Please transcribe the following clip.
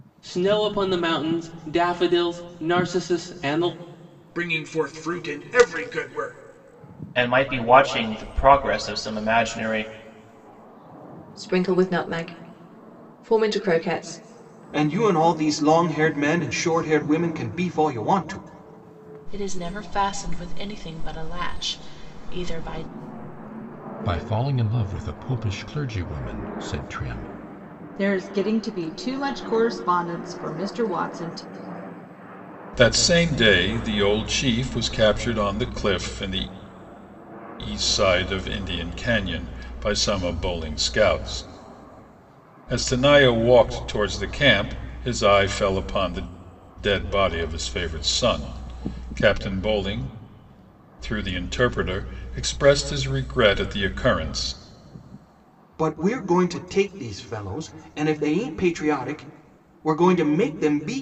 Snow upon the mountains, daffodils, narcissus, and the bringing forth fruit in every good work. And might be watching the progress of some imaginary. Sprinkle with nutmeg. Form into croquettes. And you and all these long-haired men and short-haired women can beef all you want to. It is never fastened with anything but a latch, either by falling in love with a popish clergywoman, said Trim. There is getting to be too much correspondence for Mr. Watson to... That same day, the old chief was captured on the cliff in the east side of Indian Canyon by some of Bowling's scouts. As Tenaya walked towards the camp, his eye fell upon the dead body of his favorite son. Captain Bowling, through the interpreter, expressed his regret at the occurrence. But we're going to take these fellows, and if they ain't patriotic, we're going to make them be